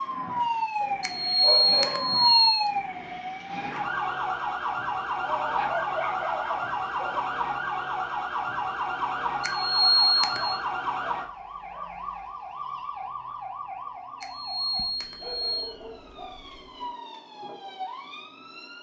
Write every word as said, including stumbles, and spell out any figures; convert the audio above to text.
(no speech)